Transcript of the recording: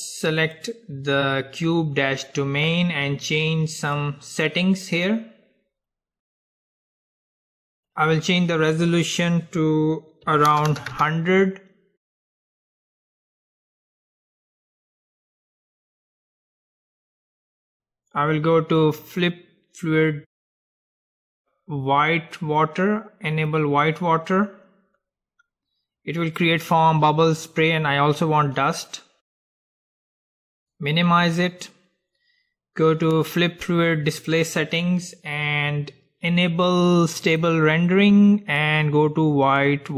select the cube-domain and change some settings here. I will change the resolution to around 100. I will go to flip fluid white water, enable white water. It will create foam, bubble, spray, and I also want dust. Minimize it. Go to flip fluid display settings and enable stable rendering and go to white